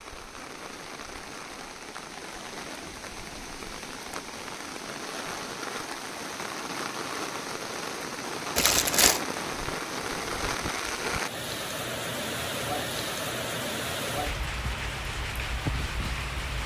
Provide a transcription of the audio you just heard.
(no speech)